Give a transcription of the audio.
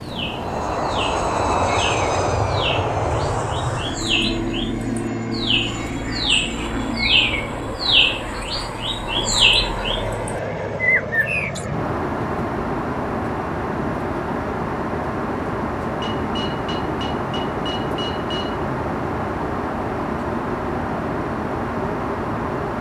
(no speech)